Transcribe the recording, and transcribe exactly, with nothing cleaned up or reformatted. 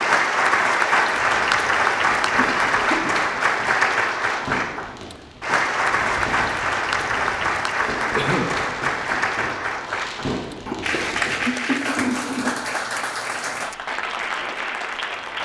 (no speech)